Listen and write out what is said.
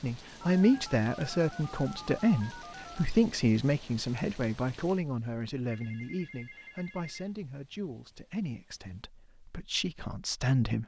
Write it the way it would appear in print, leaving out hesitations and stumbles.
I meet there a certain Comte de N, who thinks he is making some headway by calling on her at 11 in the evening, and by sending her jewels to any extent. But she can't stand him.